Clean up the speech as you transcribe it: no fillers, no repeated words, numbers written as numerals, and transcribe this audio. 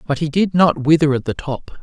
but he did not wither at the top.